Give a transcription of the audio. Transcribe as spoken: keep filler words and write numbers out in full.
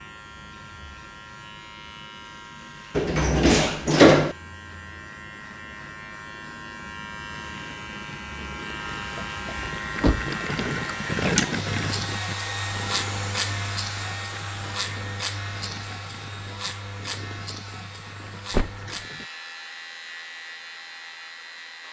(no speech)